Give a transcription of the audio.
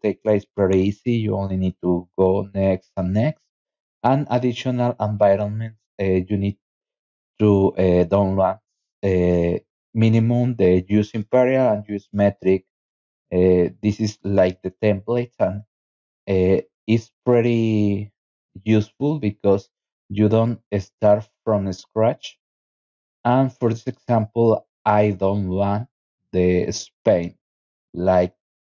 take place pretty easy. You only need to go next and next. And additional environments, you need to download minimum the use Imperial and use metric. This is like the templates, and it's pretty useful because you don't start from scratch. And for this example, I don't want the Spain, like